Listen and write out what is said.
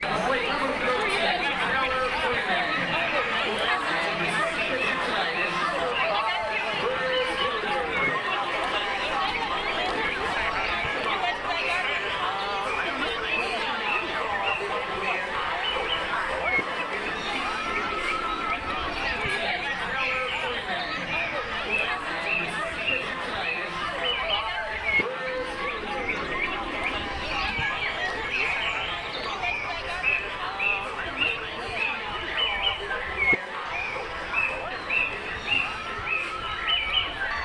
(no speech)